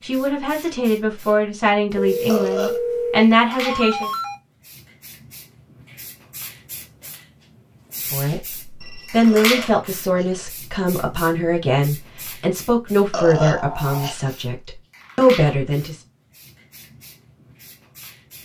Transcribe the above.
She would have hesitated before deciding to leave England, and that hesitation... What? Then Lily felt the soreness come upon her again, and spoke no further upon the subject. No better than to...